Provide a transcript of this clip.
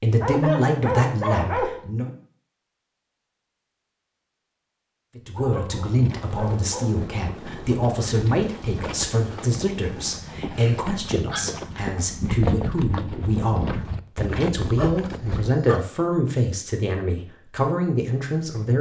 In the dim light of that lamp, no if it were to glint upon the steel cap, the officer might take us for deserters and question us as to who we are. The knights wheeled and presented a firm face to the enemy, covering the entrance of their